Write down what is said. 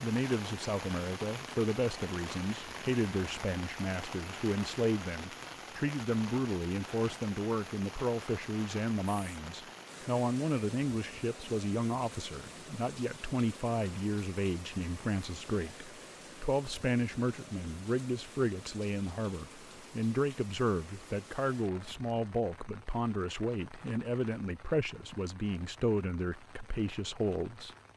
The natives of South America, for the best of reasons, hated their Spanish masters who enslaved them, treated them brutally, and forced them to work in the pearl fisheries and the mines. Now on one of the English ships was a young officer, not yet 25 years of age, named Francis Drake. 12 Spanish merchantmen rigged as frigates lay in the harbor, and Drake observed that cargo of small bulk but ponderous weight, and evidently precious, was being stowed in their capacious holds.